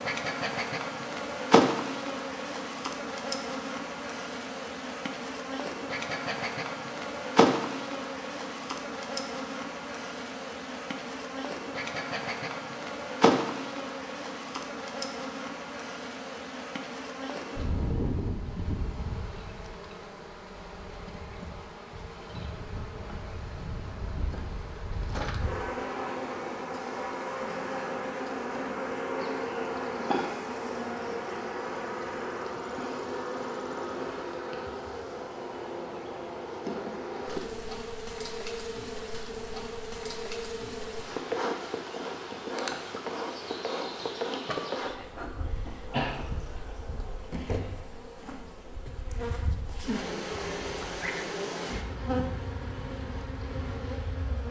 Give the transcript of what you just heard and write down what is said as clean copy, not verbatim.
(no speech)